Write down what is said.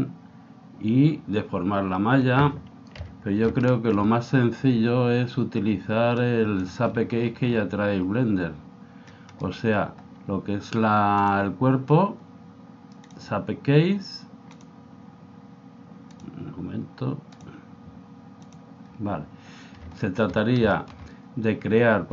y deformar la malla, pero yo creo que lo más sencillo es utilizar el SAP Case que ya trae Blender, o sea, lo que es el cuerpo, SAP Case, un momento, vale, se trataría de crear